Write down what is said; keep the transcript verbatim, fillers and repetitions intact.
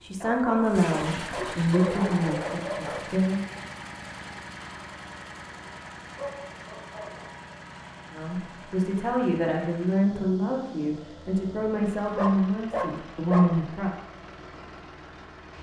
She sank on the lounge and lifted her head still. It was to tell you that I had learned to love you and to throw myself on your mercy, the woman you trust.